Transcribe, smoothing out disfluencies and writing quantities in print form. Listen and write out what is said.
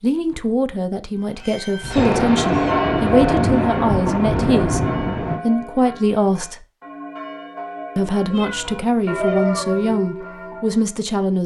Leaning toward her that he might get her full attention, he waited till her eyes met his, then quietly asked, "Have had much to carry for one so young," was Mr. Challoner's